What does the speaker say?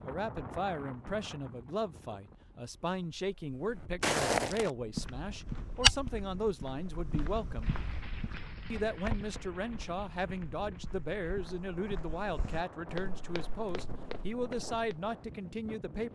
A rapid-fire impression of a glove fight, a spine-shaking word picture of a railway smash, or something on those lines would be welcome. That when Mr. Renshaw, having dodged the bears and eluded the wildcat, returns to his post, he will decide not to continue the paper